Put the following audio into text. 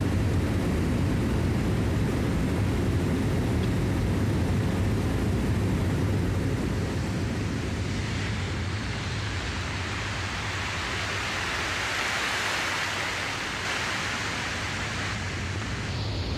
(no speech)